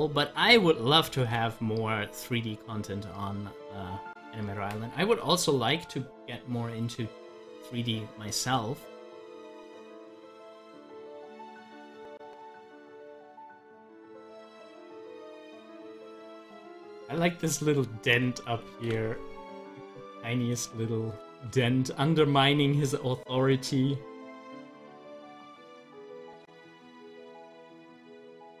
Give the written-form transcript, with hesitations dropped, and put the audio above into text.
But I would love to have more 3D content on Animator Island. I would also like to get more into 3D myself. I like this little dent up here. Tiniest little dent undermining his authority.